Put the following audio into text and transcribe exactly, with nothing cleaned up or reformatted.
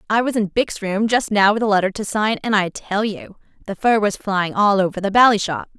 I was in Bix's room just now with a letter to sign, and I tell you, the fur was flying all over the bally shop.